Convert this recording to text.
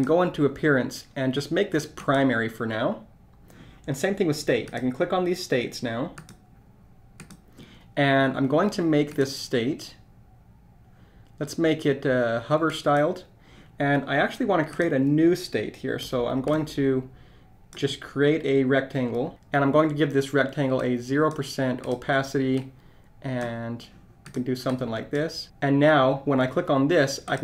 Go into Appearance and just make this primary for now. And same thing with state. I can click on these states now. And I'm going to make this state. Let's make it hover styled. And I actually want to create a new state here. So I'm going to just create a rectangle. And I'm going to give this rectangle a 0% opacity. And we can do something like this. And now when I click on this, I can